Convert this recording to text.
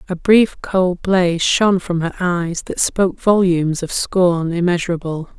A brief cold blaze shone from her eyes that spoke volumes of scorn immeasurable.